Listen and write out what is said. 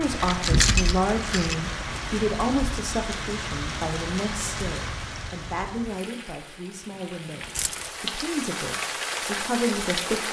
He was offered in a large room, heated almost to suffocation by an immense stove, and badly lighted by 3 small windows, the panes of which were covered with a thick